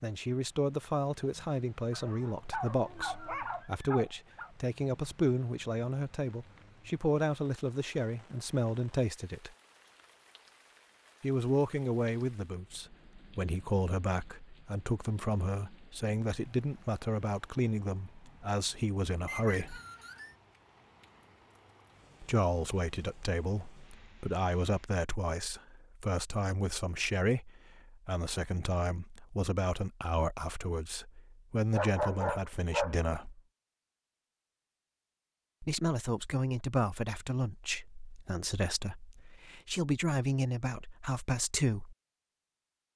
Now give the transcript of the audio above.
Then she restored the file to its hiding place and relocked the box, after which, taking up a spoon which lay on her table, she poured out a little of the sherry and smelled and tasted it. He was walking away with the boots when he called her back and took them from her, saying that it didn't matter about cleaning them, as he was in a hurry. Charles waited at table, but I was up there twice, first time with some sherry, and the second time was about an hour afterwards, when the gentleman had finished dinner. "Miss Mellithorpe's going into Barford after lunch," answered Esther. "She'll be driving in about 2:30.